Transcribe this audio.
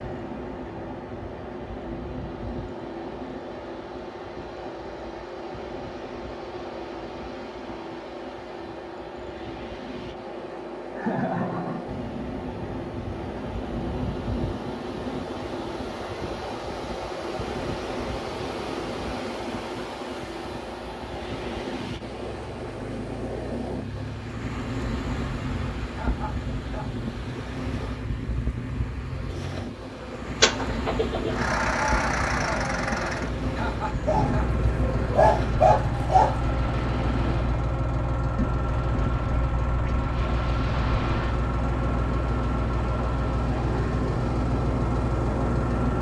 (no speech)